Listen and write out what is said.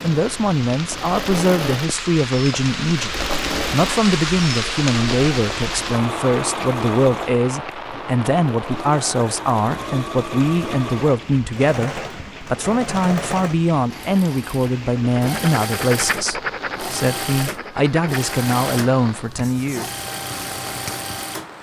In those monuments are preserved the history of religion in Egypt, not from the beginning of human endeavor to explain first what the world is, and then what we ourselves are, and what we and the world mean together, but from a time far beyond any recorded by man in other places. Said he, I dug this canal alone for 10 years.